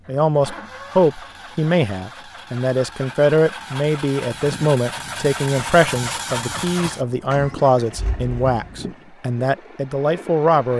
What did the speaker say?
I almost hope he may have, and that his confederate may be at this moment taking impressions of the keys of the iron closets in wax, and that a delightful robber